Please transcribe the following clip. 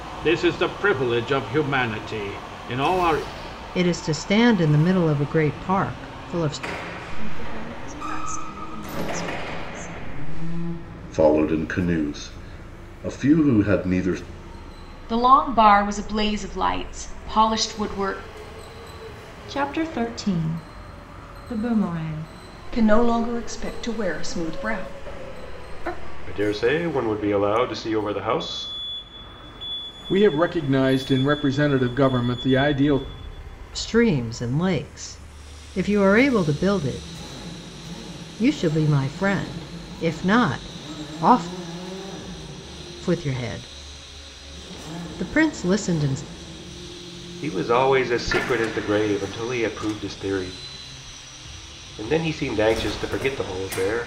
This is the privilege of humanity. It is to stand in the middle of a great park, full of... Followed in canoes. A few who had neither... The long bar was a blaze of lights, polished woodwork. Chapter 13. The Boomerang. Can no longer expect to wear a smooth brow. I dare say one would be allowed to see over the house. We have recognized in representative government the ideal... Streams and lakes. If you are able to build it, you shall be my friend. If not, off with your head. The prince listened and... He was always as secret as the grave until he had proved his theory. And then he seemed anxious to forget the whole affair.